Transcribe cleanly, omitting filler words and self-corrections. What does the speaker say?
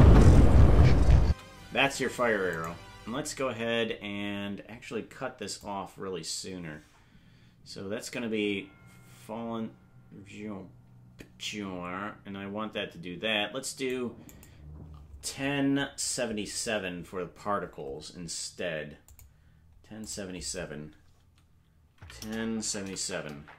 That's your fire arrow. And let's go ahead and actually cut this off really sooner. So that's going to be fallen, and I want that to do that. Let's do 1077 for the particles instead. 1077. 1077.